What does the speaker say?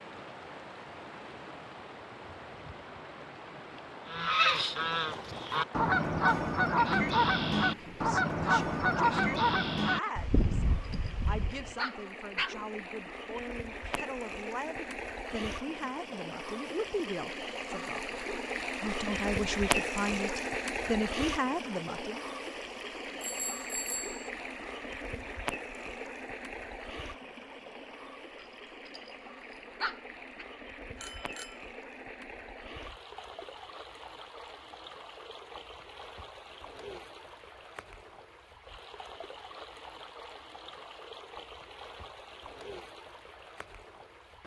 I'd give something for a jolly good boiling kettle of lead. Then if we had, then nothing would be real, said Bob. Oh, don't I wish we could find it? Then if we had, the muffin.